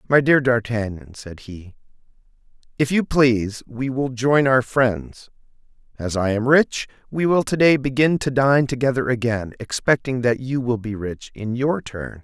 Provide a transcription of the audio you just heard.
"My dear D'Artagnan," said he, "if you please, we will join our friends. As I am rich, we will today begin to dine together again, expecting that you will be rich in your turn.